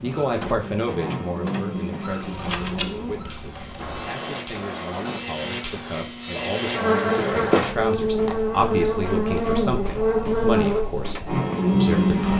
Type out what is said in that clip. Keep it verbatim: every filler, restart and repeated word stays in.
Nikolai Parfenovich, moreover, in the presence of the present witnesses, tapped his fingers along the collar, the cuffs, and all the seams of the coat and trousers, obviously looking for something. Money, of course. Observed the